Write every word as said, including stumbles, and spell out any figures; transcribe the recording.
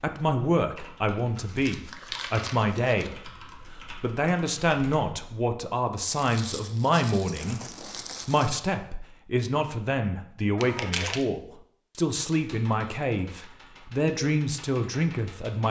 At my work I want to be, at my day. But they understand not what are the signs of my morning. My step is not for them the awakening call. Still sleep in my cave, their dream still drinketh at my